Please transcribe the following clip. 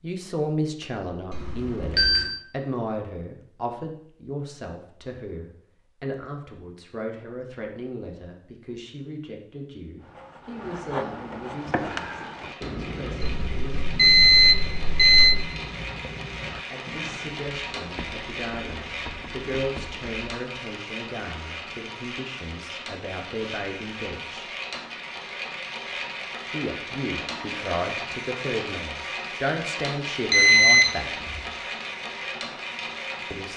You saw Miss Challoner in letters, admired her, offered yourself to her, and afterwards wrote her a threatening letter because she rejected you. He was allowed with his mates. At this suggestion of the garden, the girls turned their attention again to the conditions about their bathing beach. "Here, you," he cried to the third man, "don't stand shivering like that."